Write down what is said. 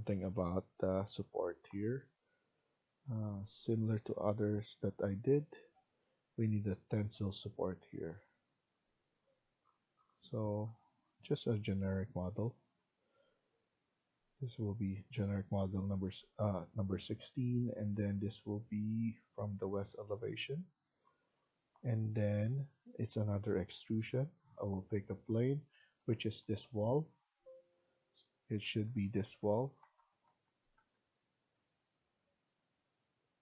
Something about support here. Similar to others that I did, we need a tensile support here. So just a generic model. This will be generic model number 16, and then this will be from the west elevation, and then it's another extrusion. I will pick a plane, which is this wall. It should be this wall.